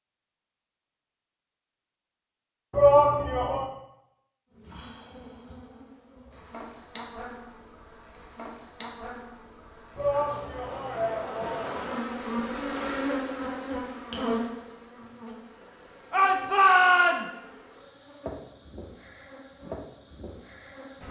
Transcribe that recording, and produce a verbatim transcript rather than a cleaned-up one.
Advance!